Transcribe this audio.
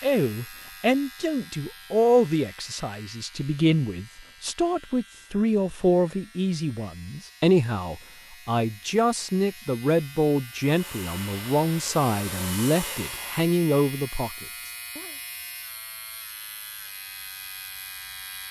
Oh, and don't do all the exercises to begin with. Start with 3 or 4 of the easy ones. Anyhow, I just nicked the red ball gently on the wrong side and left it hanging over the pockets.